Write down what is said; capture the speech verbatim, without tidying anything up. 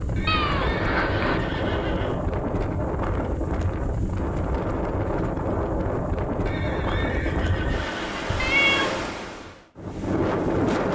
(no speech)